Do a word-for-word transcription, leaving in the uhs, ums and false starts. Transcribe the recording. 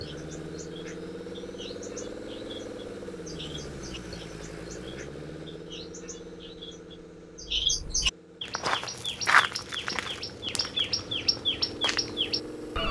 (no speech)